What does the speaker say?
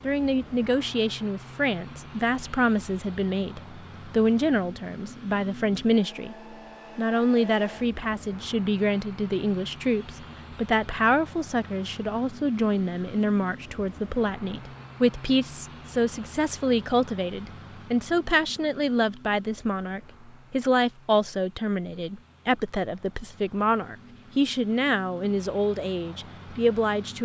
During the negotiation with France, vast promises had been made, though in general terms, by the French ministry, not only that a free passage should be granted to the English troops, but that powerful succors should also join them in their march towards the Palatinate. With peace so successfully cultivated, and so passionately loved by this monarch, his life also terminated. Epithet of the pacific monarch, he should now, in his old age, be obliged to